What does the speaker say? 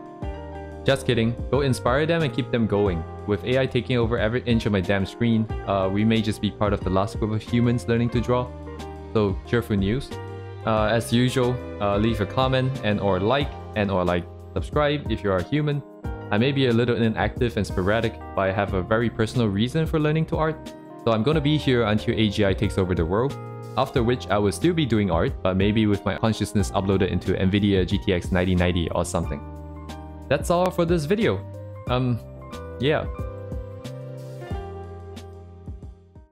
Just kidding. Go inspire them and keep them going. With AI taking over every inch of my damn screen, we may just be part of the last group of humans learning to draw. So, cheerful news. As usual, leave a comment and/or subscribe if you are a human. I may be a little inactive and sporadic, but I have a very personal reason for learning to art. So I'm gonna be here until AGI takes over the world. After which I will still be doing art, but maybe with my consciousness uploaded into NVIDIA GTX 9090 or something. That's all for this video. Yeah.